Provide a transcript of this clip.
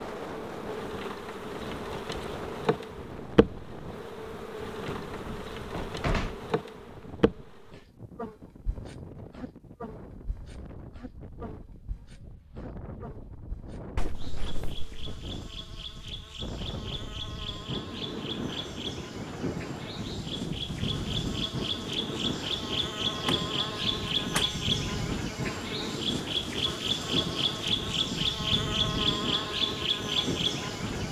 (no speech)